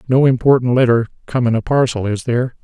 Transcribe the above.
No important letter come in a parcel, is there?